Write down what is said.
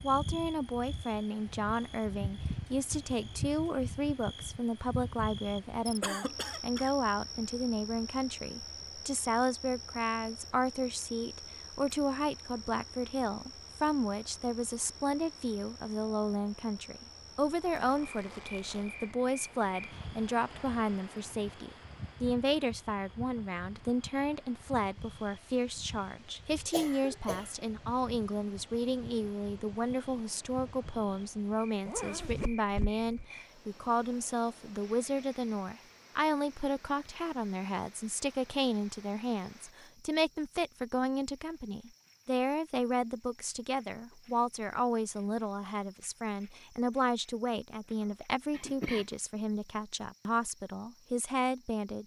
Walter and a boyfriend named John Irving used to take 2 or 3 books from the public library of Edinburgh and go out into the neighboring country, to Salisbury Crags, Arthur's Seat, or to a height called Blackford Hill, from which there was a splendid view of the lowland country. Over their own fortifications, the boys fled and dropped behind them for safety. The invaders fired 1 round, then turned and fled before a fierce charge. 15 years passed, and all England was reading eagerly the wonderful historical poems and romances written by a man who called himself the Wizard of the North. I only put a cocked hat on their heads and stick a cane into their hands, to make them fit for going into company. There they read the books together, Walter always a little ahead of his friend, and obliged to wait at the end of every 2 pages for him to catch up. In the hospital, his head bandaged